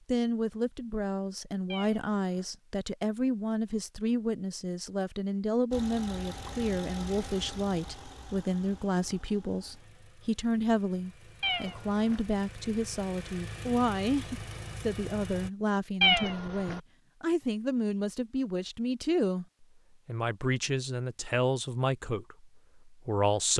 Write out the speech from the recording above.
Then, with lifted brows and wide eyes that to every one of his 3 witnesses left an indelible memory of clear and wolfish light within their glassy pupils, he turned heavily and climbed back to his solitude. "Why," said the other, laughing and turning away, "I think the moon must have bewitched me too." "And my breeches and the tails of my coat were all